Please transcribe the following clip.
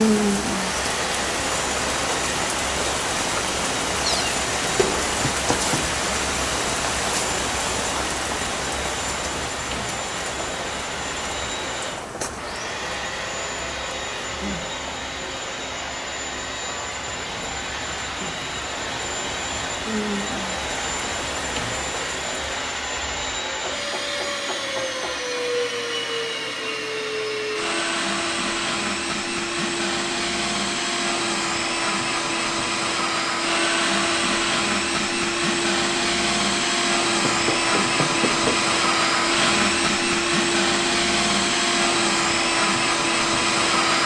(no speech)